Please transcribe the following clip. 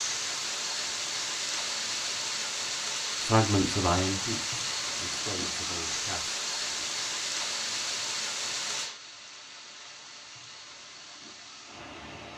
Fragments of iron beach and stumps of old casks.